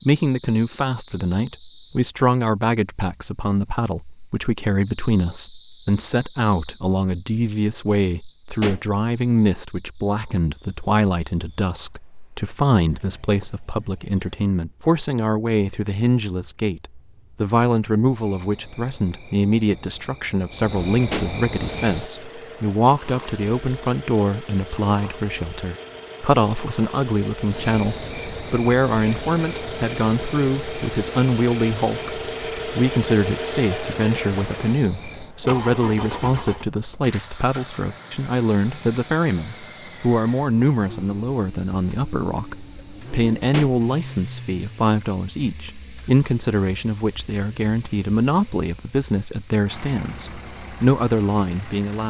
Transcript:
Making the canoe fast for the night, we strung our baggage packs upon the paddle, which we carried between us, and set out along a devious way through a driving mist which blackened the twilight into dusk, to find this place of public entertainment. Forcing our way through the hingeless gate, the violent removal of which threatened the immediate destruction of several links of rickety fence, we walked up to the open front door and applied for shelter. Cut off was an ugly-looking channel, but where our informant had gone through with his unwieldy hulk, we considered it safe to venture with a canoe, so readily responsive to the slightest paddle stroke. I learned that the ferrymen, who are more numerous on the lower than on the upper rock, pay an annual license fee of $5 each, in consideration of which they are guaranteed a monopoly of the business at their stands, no other line being allowed.